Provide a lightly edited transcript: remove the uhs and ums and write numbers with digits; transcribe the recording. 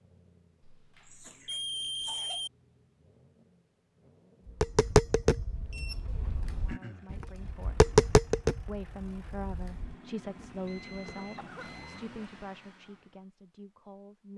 Might bring forth. Away from me forever, she said slowly to herself, stooping to brush her cheek against a dew-cold,